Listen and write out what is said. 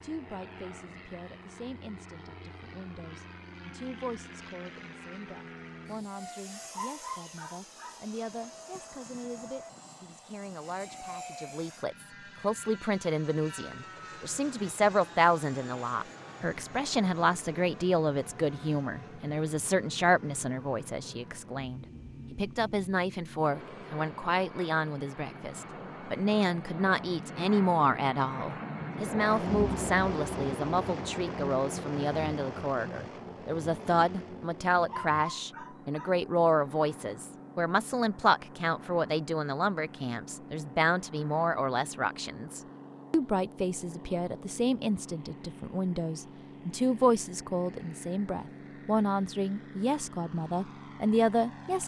2 bright faces appeared at the same instant at different windows, and 2 voices called in the same breath, one answering, "Yes, Godmother," and the other, "Yes, Cousin Elizabeth." He was carrying a large package of leaflets, closely printed in Venusian. There seemed to be several thousand in the lot. Her expression had lost a great deal of its good humor, and there was a certain sharpness in her voice as she exclaimed. He picked up his knife and fork and went quietly on with his breakfast. But Nan could not eat any more at all. His mouth moved soundlessly as a muffled shriek arose from the other end of the corridor. There was a thud, a metallic crash, and a great roar of voices. Where muscle and pluck count for what they do in the lumber camps, there's bound to be more or less ructions. 2 bright faces appeared at the same instant at different windows, and 2 voices called in the same breath, one answering, "Yes, Godmother," and the other, "Yes,